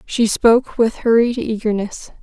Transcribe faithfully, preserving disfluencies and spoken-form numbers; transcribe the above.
She spoke with hurried eagerness.